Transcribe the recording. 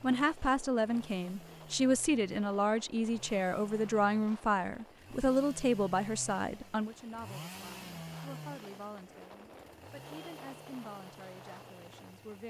When 11:30 came, she was seated in a large easy chair over the drawing-room fire, with a little table by her side, on which a novel was lying. They were hardly voluntary, but even as involuntary ejaculations were very